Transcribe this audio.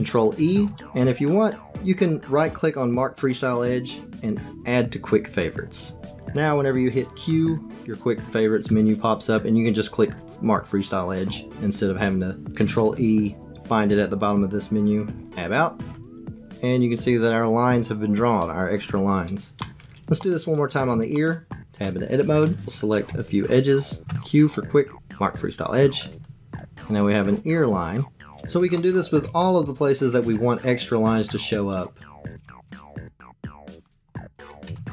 Control E, and if you want, you can right click on Mark Freestyle Edge and add to quick favorites. Now whenever you hit Q, your quick favorites menu pops up and you can just click Mark Freestyle Edge instead of having to Control E, find it at the bottom of this menu, tab out, and you can see that our lines have been drawn, our extra lines. Let's do this one more time on the ear. Tab into edit mode, we'll select a few edges, Q for quick, Mark Freestyle Edge, and now we have an ear line. So we can do this with all of the places that we want extra lines to show up.